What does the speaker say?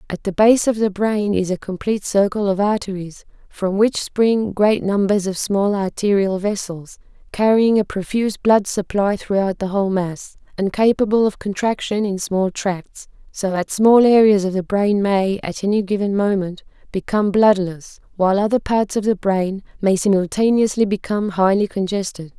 At the base of the brain is a complete circle of arteries, from which spring great numbers of small arterial vessels, carrying a profuse blood supply throughout the whole mass, and capable of contraction in small tracts, so that small areas of the brain may, at any given moment, become bloodless, while other parts of the brain may simultaneously become highly congested.